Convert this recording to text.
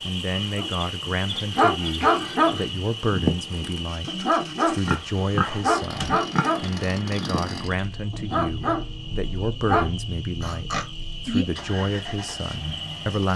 And then may God grant unto you that your burdens may be light, through the joy of his Son. And then may God grant unto you that your burdens may be light, through the joy of his Son. Everlasting